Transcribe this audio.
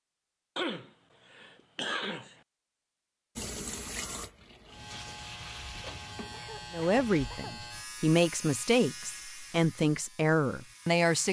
Know everything. He makes mistakes and thinks error. They are